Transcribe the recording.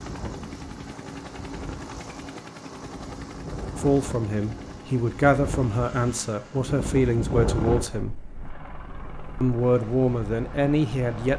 fall from him, he would gather from her answer what her feelings were towards him. One word warmer than any he had yet